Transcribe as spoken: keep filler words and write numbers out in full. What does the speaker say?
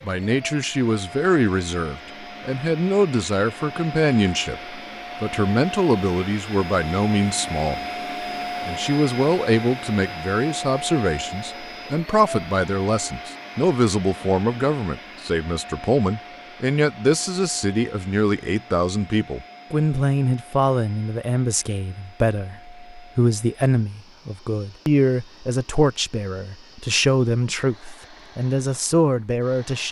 By nature she was very reserved and had no desire for companionship, but her mental abilities were by no means small, and she was well able to make various observations and profit by their lessons. No visible form of government, save Mister Pullman, and yet this is a city of nearly eight thousand people. Gwynplaine had fallen into the ambuscade of Better, who is the enemy of good. Here as a torch-bearer to show them truth, and as a sword-bearer to show